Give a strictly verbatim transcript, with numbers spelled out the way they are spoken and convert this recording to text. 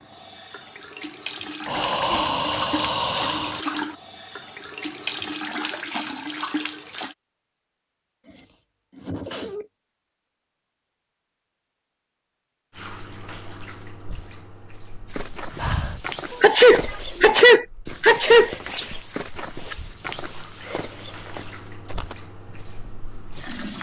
Achoo! Achoo! Achoo!